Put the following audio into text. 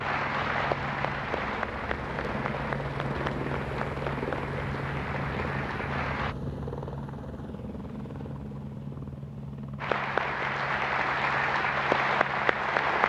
(no speech)